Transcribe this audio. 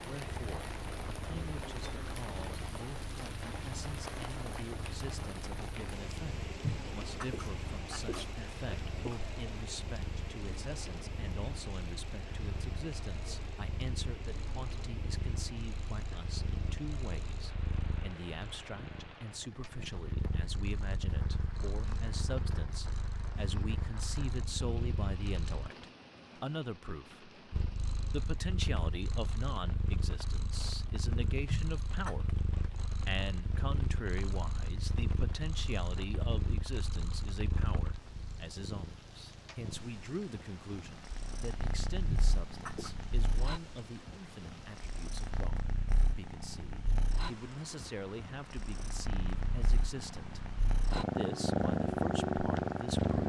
Wherefore, he which is called both by the essence and of the existence of a given effect must differ from such effect both in respect to its essence and also in respect to its existence. I answer that quantity is conceived by us in two ways, in the abstract and superficially, as we imagine it, or as substance, as we conceive it solely by the intellect. Another proof. The potentiality of non-existence is a negation of power, and contrariwise, the potentiality of existence is a power, as is always. Hence we drew the conclusion that extended substance is one of the infinite attributes of God. To be conceived, it would necessarily have to be conceived as existent. This, by the first part of this proof,